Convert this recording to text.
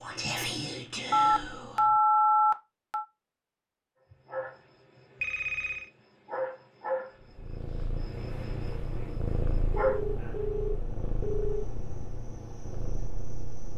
Whatever you do.